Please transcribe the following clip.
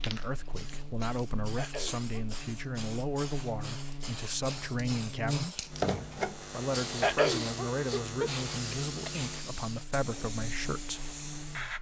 An earthquake will not open a rift someday in the future and lower the water into subterranean caverns? A letter to the president of Nareda was written with invisible ink upon the fabric of my shirt.